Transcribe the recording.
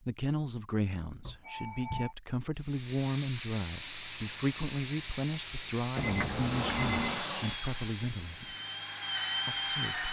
The kennels of greyhounds should be kept comfortably warm and dry, be frequently replenished with dry and clean straw, and properly ventilated. Hot soap